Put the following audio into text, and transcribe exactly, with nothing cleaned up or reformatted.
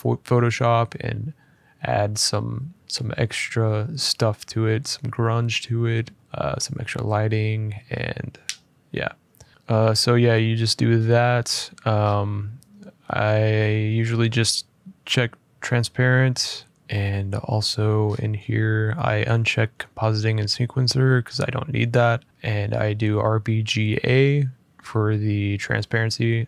Photoshop and add some some extra stuff to it, some grunge to it, uh, some extra lighting, and yeah. Uh, so yeah, you just do that. Um, I usually just check transparent, and also in here I uncheck compositing and sequencer because I don't need that, and I do R B G A for the transparency.